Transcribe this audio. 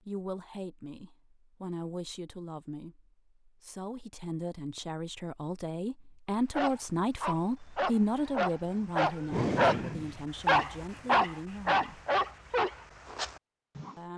You will hate me when I wish you to love me." So he tended and cherished her all day, and towards nightfall, he knotted a ribbon round her neck with the intention of gently leading her home.